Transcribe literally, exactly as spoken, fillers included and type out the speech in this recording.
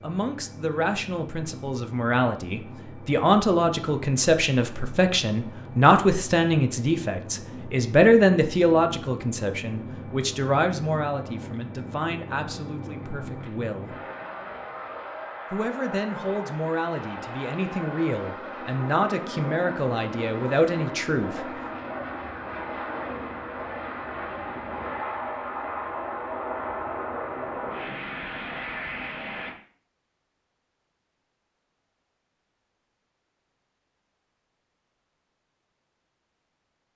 Amongst the rational principles of morality, the ontological conception of perfection, notwithstanding its defects, is better than the theological conception, which derives morality from a divine, absolutely perfect will. Whoever then holds morality to be anything real, and not a chimerical idea without any truth,